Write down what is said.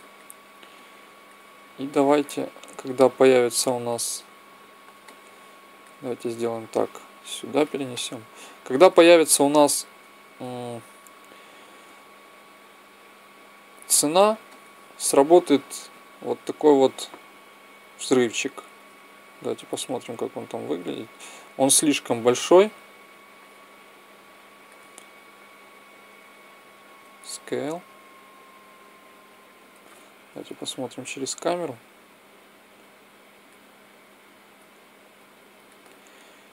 И давайте, когда появится у нас, давайте сделаем так, сюда перенесем. Когда появится у нас цена, сработает вот такой вот взрывчик. Давайте посмотрим, как он там выглядит. Он слишком большой. Scale. Давайте посмотрим через камеру.